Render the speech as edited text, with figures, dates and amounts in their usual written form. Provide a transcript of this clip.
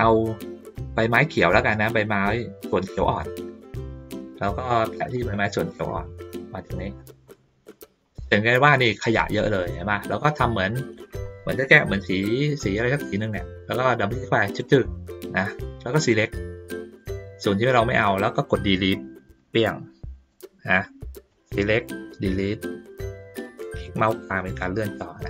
เอาใบไม้เขียวแล้วกันนะใบไม้ส่วนเขียวอ่อนแล้วก็แตะที่ใบไม้ส่วนเขียวอ่อนมาทีนี้เห็นไงว่านี่ขยะเยอะเลยใช่ไหมแล้วก็ทำเหมือนจะแก้เหมือนสีอะไรสักสีนึงเนี่ยแล้วก็ดับเบิลคลิกไปจึ๊กๆนะแล้วก็ select ส่วนที่เราไม่เอาแล้วก็กด delete เปี่ยงนะ select delete คลิกเมาส์กลางเป็นการเลื่อนต่อนะ